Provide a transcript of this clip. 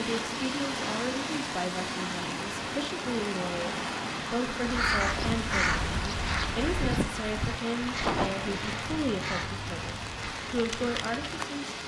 The expedients already used by Vercingetorix was sufficiently loyal, both for himself and for the king. It was necessary for him, there who could fully effect his purpose, to employ artificers